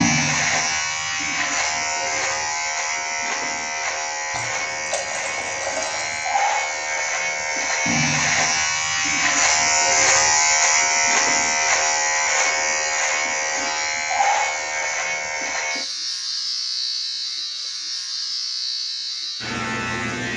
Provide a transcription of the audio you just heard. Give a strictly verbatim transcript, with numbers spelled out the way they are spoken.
(no speech)